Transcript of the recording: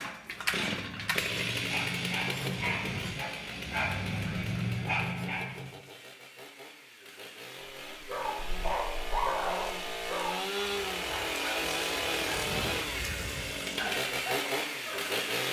(no speech)